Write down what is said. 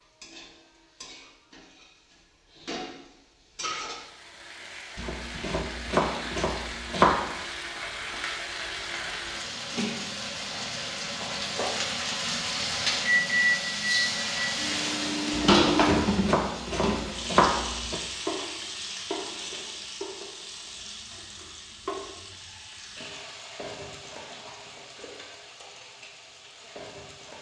(no speech)